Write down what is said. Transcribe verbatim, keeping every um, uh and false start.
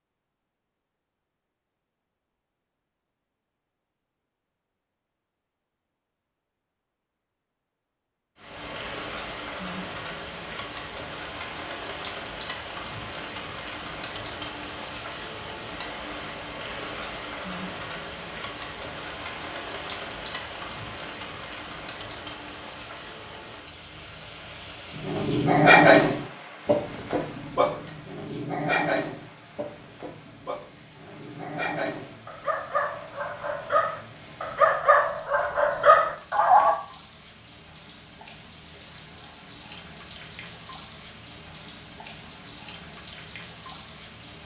(no speech)